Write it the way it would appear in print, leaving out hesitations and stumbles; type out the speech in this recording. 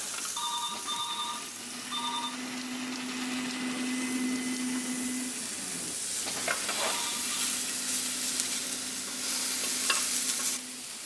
(no speech)